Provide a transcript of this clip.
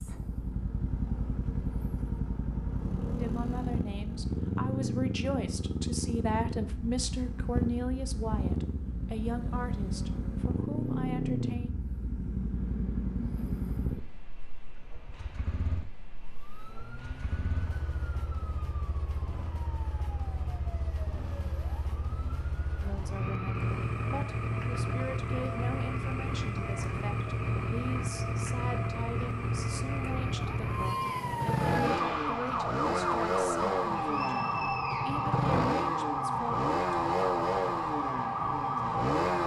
Among other names, I was rejoiced to see that of Mr. Cornelius Wyatt, a young artist for whom I entertain. But the spirit gave no information to this effect. These sad tidings soon reached the court, and created great distress and confusion. Even the arrangements for